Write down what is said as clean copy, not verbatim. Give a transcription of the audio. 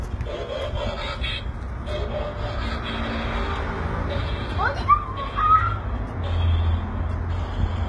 (no speech)